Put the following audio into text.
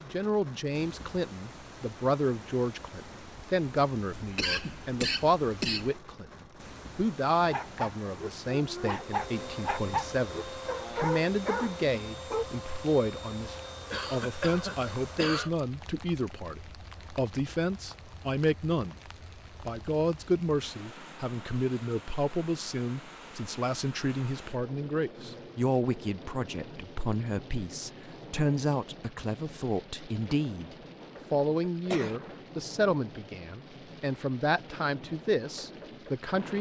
General James Clinton, the brother of George Clinton, then governor of New York, and the father of DeWitt Clinton, who died governor of the same state in 1827, commanded the brigade employed on this. Of offense I hope there is none to either party. Of defense I make none. By God's good mercy, having committed no palpable sin since last entreating his pardon and grace. Your wicked project upon her peace turns out a clever thought indeed. The following year the settlement began, and from that time to this, the country